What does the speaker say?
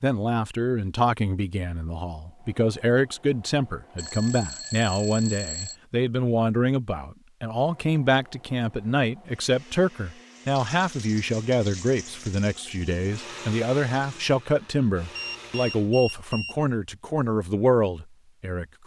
Then laughter and talking began in the hall, because Eric's good temper had come back. Now, one day, they had been wandering about, and all came back to camp at night except Turker. Now half of you shall gather grapes for the next few days, and the other half shall cut timber, like a wolf from corner to corner of the world, Eric